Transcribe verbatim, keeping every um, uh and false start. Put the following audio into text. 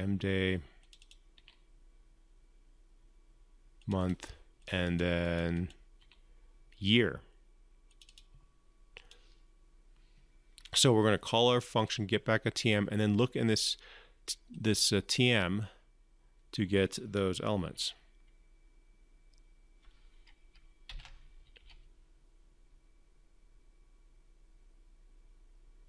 mday month and then year. So we're going to call our function get back a T M and then look in this this uh, T M to get those elements.